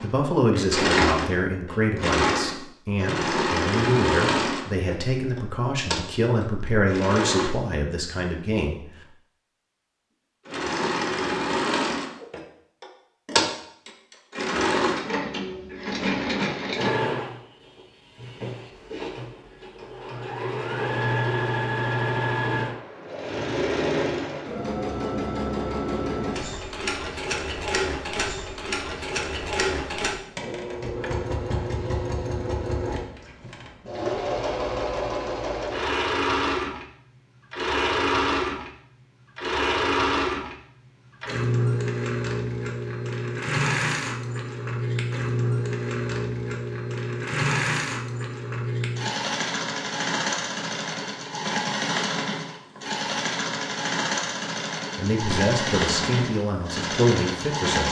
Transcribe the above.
The buffalo existed out there in great abundance, and in the winter, they had taken the precaution to kill and prepare a large supply of this kind of game. And they possessed but a scanty allowance of clothing fit for such